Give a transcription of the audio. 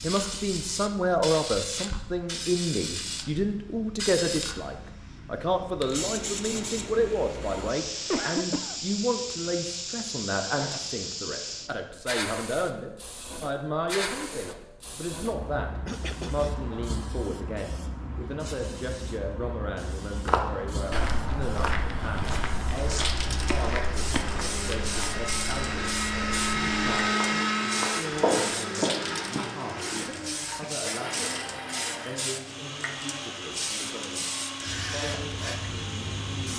There must have been somewhere or other something in me you didn't altogether dislike. I can't for the life of me think what it was, by the way, and you want to lay stress on that and to sink the rest. I don't say you haven't earned it. I admire your thinking, but it's not that. Martin leaned forward again. With another gesture Romoran remembered very well. In the night,